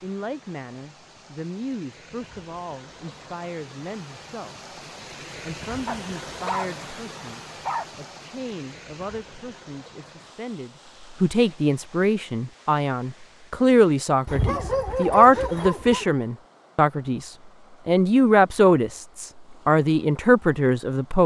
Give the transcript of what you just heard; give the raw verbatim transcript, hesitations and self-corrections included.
In like manner, the muse first of all inspires men herself, and from these inspired persons, a chain of other persons is suspended who take the inspiration. Ion. Clearly, Socrates, the art of the fisherman. Socrates. And you rhapsodists are the interpreters of the poet.